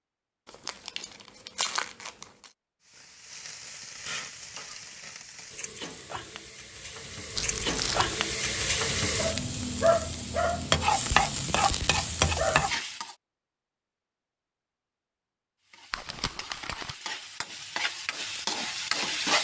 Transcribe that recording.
(no speech)